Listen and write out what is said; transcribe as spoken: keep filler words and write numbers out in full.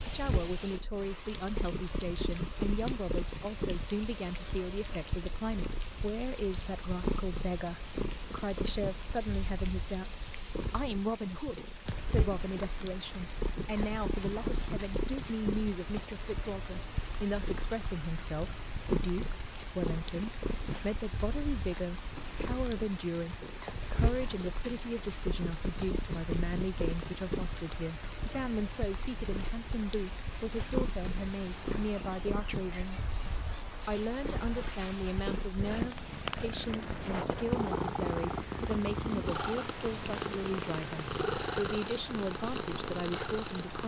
Shower was a notoriously unhealthy station, and young Roberts also soon began to feel the effects of the climate. "Where is that rascal beggar?" cried the sheriff, suddenly having his doubts. "I am Robin Hood," said Robin in desperation, "and now, for the love of heaven, give me news of Mistress Fitzwalter." In thus expressing himself, the Duke, Wellington, meant that bodily vigour, power of endurance, courage, and rapidity of decision are produced by the manly games which are fostered here. He found Monceux seated in a handsome booth, with his daughter and her maids near by the archery rings. I learned to understand the amount of nerve, patience, and skill necessary for the making of a good horse artillery driver, with the additional advantage that I was brought into